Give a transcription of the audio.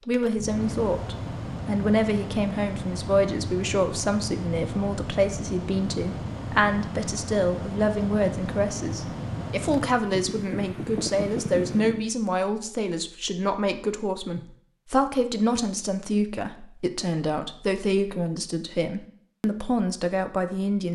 We were his only thought, and whenever he came home from his voyages we were sure of some souvenir from all the places he had been to, and, better still, of loving words and caresses. If all cavaliers wouldn't make good sailors, there is no reason why all sailors should not make good horsemen. Thalcave did not understand Thiuka, it turned out, though Thiuka understood him. In the ponds dug out by the Indians